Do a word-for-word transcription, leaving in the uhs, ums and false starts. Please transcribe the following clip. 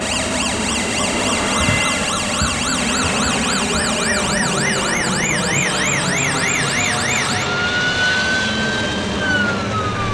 (no speech)